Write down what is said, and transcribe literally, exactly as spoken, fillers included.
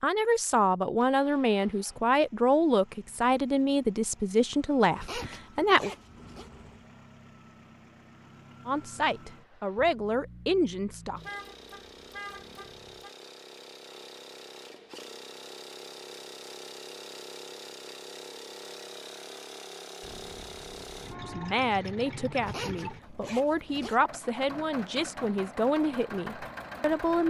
I never saw but one other man whose quiet, droll look excited in me the disposition to laugh, and that was on sight, a regular engine stop. I was mad and they took after me, but Mord he drops the head one just when he's going to hit me. Incredible